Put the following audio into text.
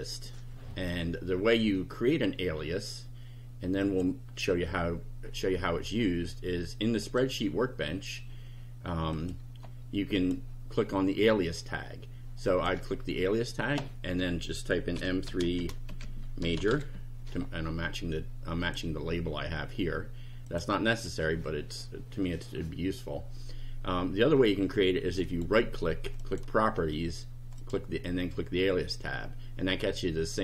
And the way you create an alias, and then we'll show you how it's used, is in the spreadsheet workbench. You can click on the alias tag. So I'd click the alias tag and then just type in M3 major, and I'm matching the label I have here. That's not necessary, but to me it'd be useful. The other way you can create it is if you right click, click properties, and then click the alias tab, and that gets you the same